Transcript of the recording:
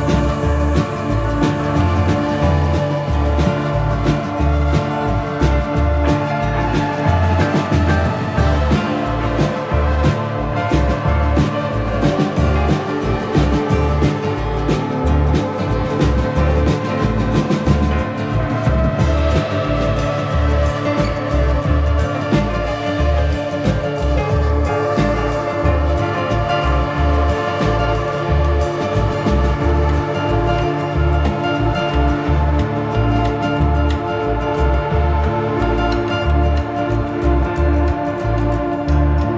(no speech)